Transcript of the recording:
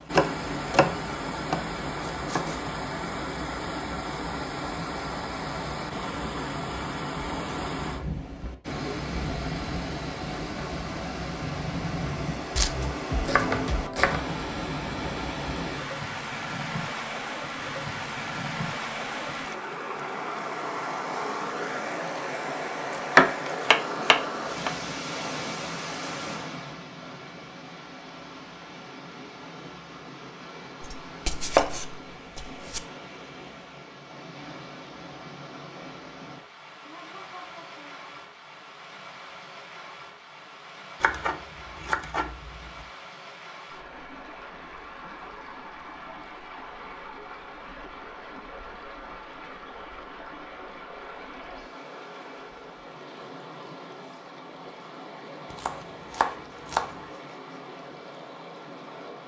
(no speech)